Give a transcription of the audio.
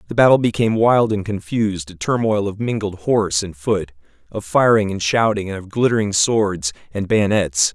The battle became wild and confused, a turmoil of mingled horse and foot, of firing and shouting, and of glittering swords and bayonets.